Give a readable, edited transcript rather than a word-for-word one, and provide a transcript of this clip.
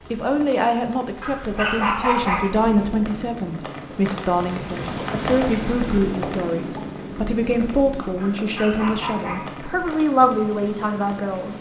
"If only I had not accepted that invitation to dine at 27," Mrs. Darling said. At first he pooh-poohed the story, but he became thoughtful when she showed him the shutter. "Perfectly lovely the way you talk about girls,"